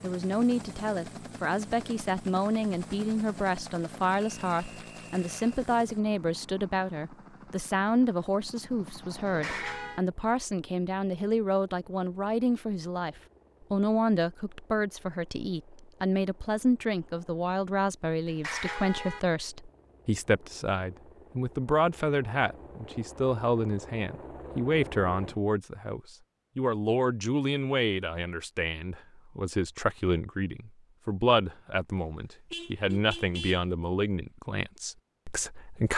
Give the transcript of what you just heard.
There was no need to tell it, for as Becky sat moaning and beating her breast on the fireless hearth, and the sympathizing neighbours stood about her, the sound of a horse's hoofs was heard, and the parson came down the hilly road like one riding for his life. Onawandah cooked birds for her to eat, and made a pleasant drink of the wild raspberry leaves to quench her thirst. He stepped aside, and with the broad-feathered hat, which he still held in his hand, he waved her on towards the house. "You are Lord Julian Wade, I understand," was his truculent greeting. For Blood, at the moment, he had nothing beyond a malignant glance. And